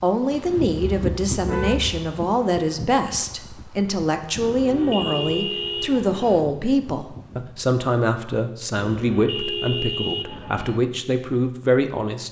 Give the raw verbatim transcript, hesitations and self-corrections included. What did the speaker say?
only the need of a dissemination of all that is best, intellectually and morally, through the whole people. Some time after, soundly whipped and pickled, after which they proved very honest